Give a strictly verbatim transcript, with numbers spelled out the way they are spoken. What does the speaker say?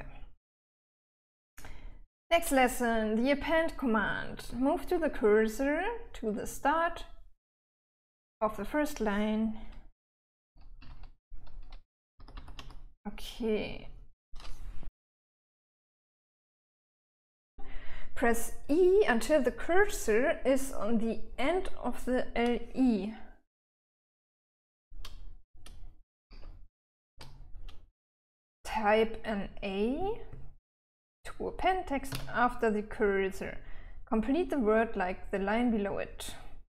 Next lesson, the append command. Move to the cursor to the start of the first line. Okay. Press E until the cursor is on the end of the L E. Type an A to append text after the cursor. Complete the word like the line below it.